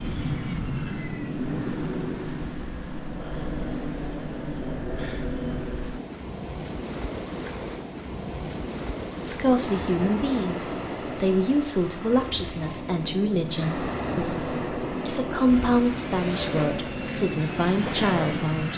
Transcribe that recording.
Scarcely human beings. They were useful to voluptuousness and to religion. Was is a compound Spanish word signifying child horrors.